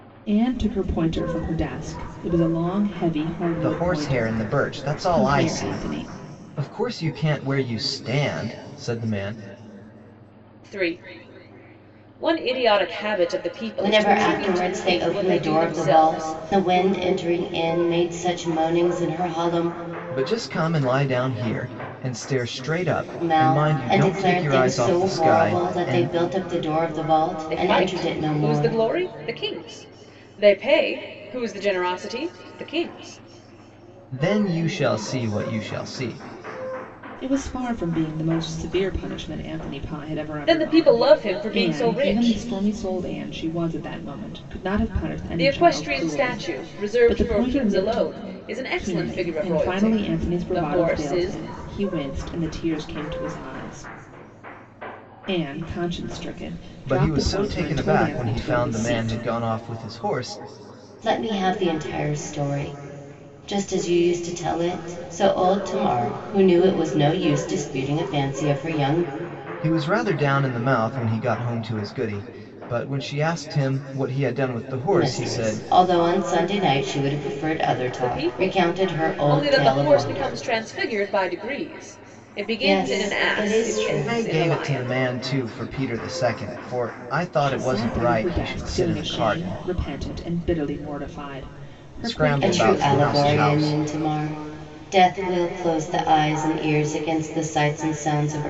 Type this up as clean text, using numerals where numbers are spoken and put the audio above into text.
Anne took her pointer from her desk. It was a long, heavy, hardwood The horsehair and the birch, that's all I see. Anthony. Of course you can't where you stand, said the man. 3. One idiotic habit of the people. Whenever afterwards they opened the door of the vaults, the wind entering in made such moanings in her hollow. But just come and lie down here and stare straight up, and mind you, don't take your eyes off the sky. And declared things so horrible that they built up the door of the vault and entered it no more. Who's the glory? The king's. They pay. Who's the generosity? The king's. Then you shall see what you shall see. It was far from being the most severe punishment Anthony Pye had ever undergone. Then the people love him for being so rich. Even the stormy-souled Anne she was at that moment could not have punished any child. The equestrian statue, reserved for kings alone, is an excellent figure of royalty. And finally Anthony's bravado failed him. He winced, and the tears came to his eyes. Anne, conscience-stricken, but he was so taken aback when he found the man had gone off with his horse. Let me have the entire story, just as you used to tell it. So old Tamar, who knew it was no use disputing a fancy of her young... He was rather down in the mouth when he got home to his goody, but when she asked him what he had done with the horse, he said... Although on Sunday night she would have preferred other talk, recounted her old tale of... Only that the horse becomes transfigured by degrees. It begins in an ass. I gave it to the man, too, for Peter II, for I thought it wasn't right he should sit in a cart. Repentant and bitterly mortified. Scrambled about the house. Death will close the eyes and ears against the sights and sounds of